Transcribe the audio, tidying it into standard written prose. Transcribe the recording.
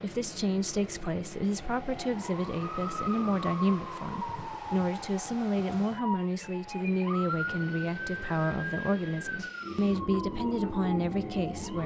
If this change takes place, it is proper to exhibit Apis in a more dynamic form, in order to assimilate it more harmoniously to the newly awakened reactive power of the organism. It may be depended upon in every case where